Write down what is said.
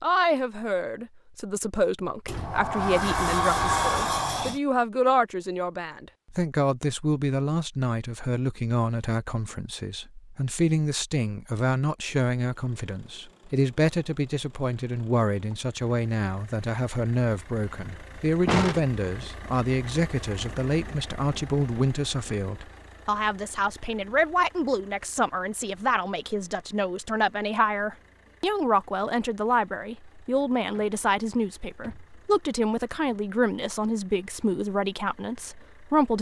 "I have heard," said the supposed monk, after he had eaten and drunk his fill, "that you have good archers in your band." Thank God this will be the last night of her looking on at our conferences, and feeling the sting of our not showing our confidence. It is better to be disappointed and worried in such a way now than to have her nerve broken. The original vendors are the executors of the late Mr. Archibald Winter Suffield. "I'll have this house painted red, white, and blue next summer and see if that'll make his Dutch nose turn up any higher." Young Rockwell entered the library. The old man laid aside his newspaper, looked at him with a kindly grimness on his big, smooth, ruddy countenance, rumpled